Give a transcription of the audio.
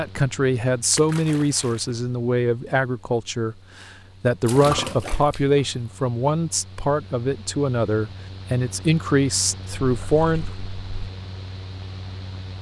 That country had so many resources in the way of agriculture that the rush of population from one part of it to another and its increase through foreign